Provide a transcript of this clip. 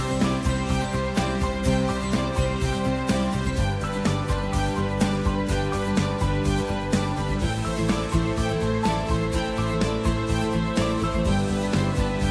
(no speech)